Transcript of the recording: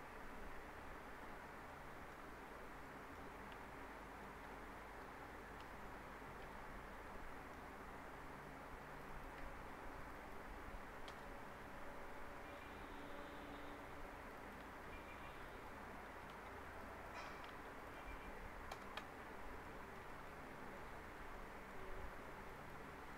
(no speech)